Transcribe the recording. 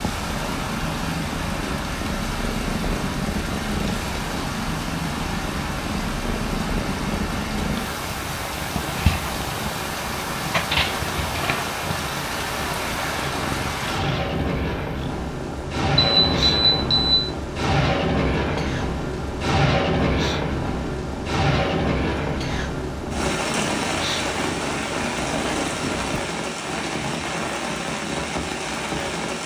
(no speech)